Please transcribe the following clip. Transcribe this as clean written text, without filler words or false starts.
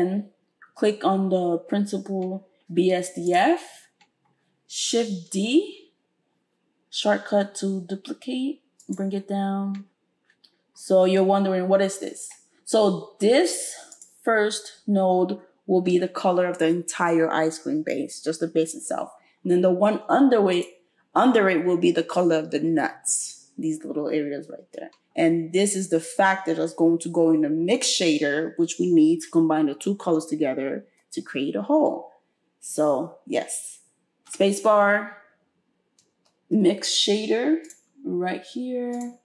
Then click on the Principal BSDF, Shift D, shortcut to duplicate, bring it down. So you're wondering, what is this? So this first node will be the color of the entire ice cream base, just the base itself. And then the one under it will be the color of the nuts, these little areas right there. And this is the factor that's going to go in the mix shader, which we need to combine the two colors together to create a whole. So yes, spacebar, mix shader right here.